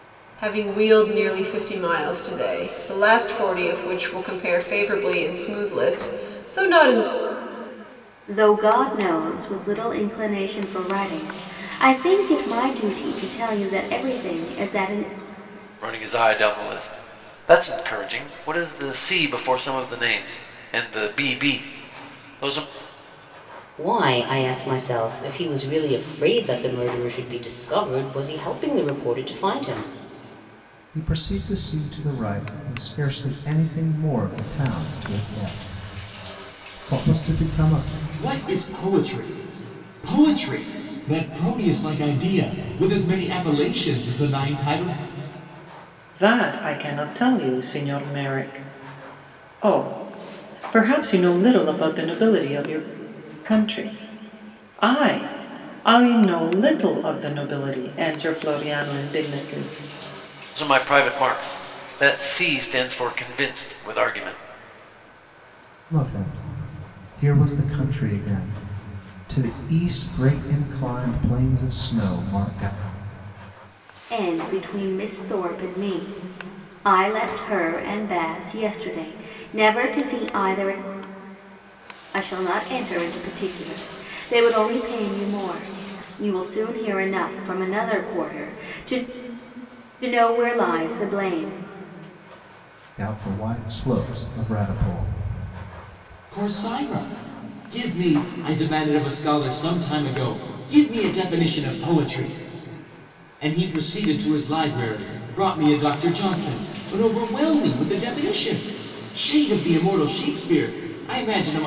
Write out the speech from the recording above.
Having wheeled nearly 50 miles today, the last 40 of which will compare favorably in smoothness, though God knows with little inclination for writing, I think it my duty to tell you that everything is at an... Running his eye down the list. That's encouraging. What is the C before some of the names? And the BB? Those are... Why, I asked myself, if he was really afraid that the murderer should be discovered, was he helping the reporter to find him? He perceived the sea to the right, and scarcely anything more of the town to his left. What was to become of him? What is poetry? Poetry! That Proteus-like idea, with as many appellations as the 9 titles. That I cannot tell you, Signor Merrick. Oh, perhaps you know little about the nobility of your country. I know little of the nobility, answered Floriano indignantly. Those are my private marks. That C stands for convinced with argument. Look then. Here was the country again. To the east, great inclined plains of snow marked out. And between Miss Thorpe and me, I left her and Bath yesterday, never to see either. I shall not enter into particulars. They would only pain you more. You will soon hear enough from another quarter to know where lies the blame. Out the wide slopes of Radipole. Corcyra! Give me, I demanded of a scholar some time ago, give me a definition of poetry. And he proceeded to his library, brought me a Dr. Johnson, but overwhelmed me with the definition. Shade of the immortal Shakespeare, I imagine